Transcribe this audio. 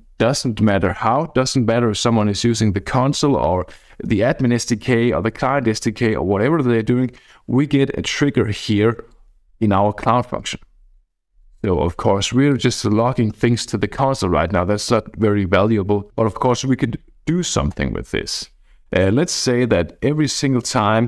doesn't matter how, doesn't matter if someone is using the console or the admin SDK or the client SDK or whatever they're doing, we get a trigger here in our cloud function. So of course, we're just logging things to the console right now. That's not very valuable, but of course we could do something with this. Let's say that every single time